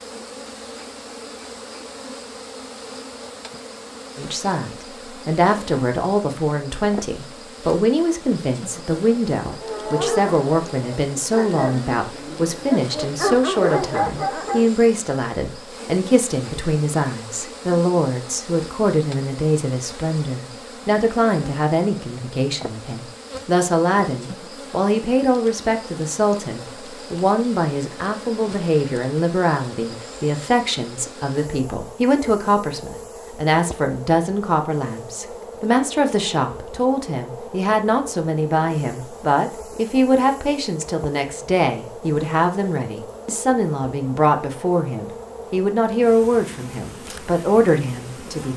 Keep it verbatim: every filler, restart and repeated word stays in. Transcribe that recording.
Sat, and afterward all the four and twenty. But when he was convinced that the window, which several workmen had been so long about, was finished in so short a time, he embraced Aladdin, and kissed him between his eyes. The lords, who had courted him in the days of his splendor, now declined to have any communication with him. Thus Aladdin, while he paid all respect to the Sultan, won by his affable behavior and liberality the affections of the people. He went to a coppersmith, and asked for a dozen copper lamps. The master of the shop told him he had not so many by him, but if he would have patience till the next day, he would have them ready. His son-in-law being brought before him, he would not hear a word from him, but ordered him to be